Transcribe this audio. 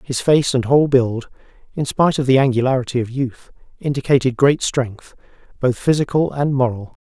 His face and whole build, in spite of the angularity of youth, indicated great strength, both physical and moral.